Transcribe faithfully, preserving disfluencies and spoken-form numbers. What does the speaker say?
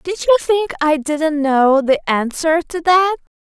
Did you think I didn't know the answer to that?